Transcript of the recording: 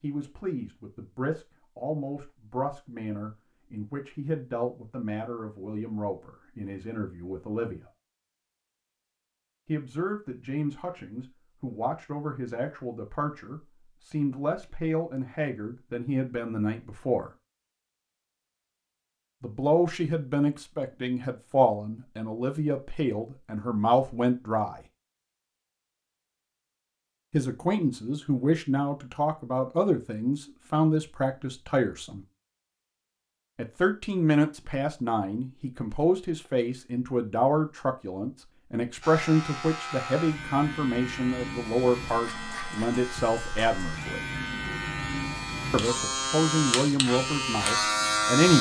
He was pleased with the brisk, almost brusque manner in which he had dealt with the matter of William Roper in his interview with Olivia. He observed that James Hutchings, who watched over his actual departure, seemed less pale and haggard than he had been the night before. The blow she had been expecting had fallen, and Olivia paled and her mouth went dry. His acquaintances, who wished now to talk about other things, found this practice tiresome. At 13 minutes past 9, he composed his face into a dour truculence, an expression to which the heavy conformation of the lower part lent itself admirably. Of closing William Roper's mouth, at any